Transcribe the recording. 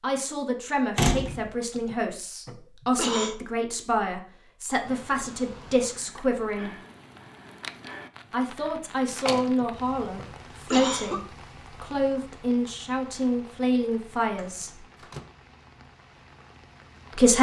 I saw the tremor shake their bristling hosts, oscillate the great spire, set the faceted discs quivering. I thought I saw Norhala floating, clothed in shouting, flailing fires.